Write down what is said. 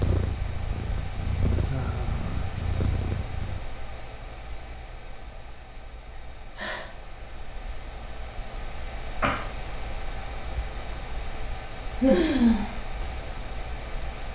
(no speech)